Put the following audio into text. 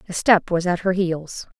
Step was at her heels.